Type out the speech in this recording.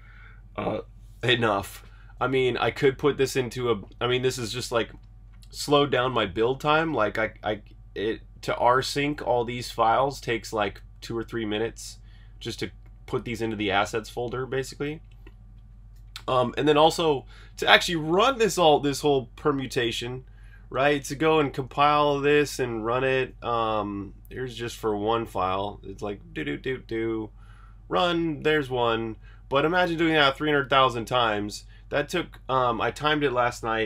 enough. I mean, I could put this into this is just like slowed down my build time. Like to rsync all these files takes like 2 or 3 minutes just to put these into the assets folder, basically. And then also to actually run this whole permutation, right? To go and compile this and run it. Here's just for one file. It's like run. There's one. But imagine doing that 300,000 times. That took. I timed it last night.